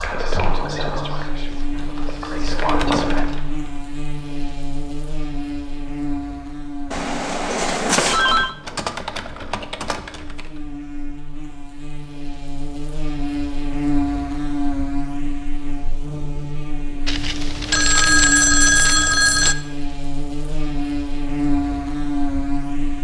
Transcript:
(no speech)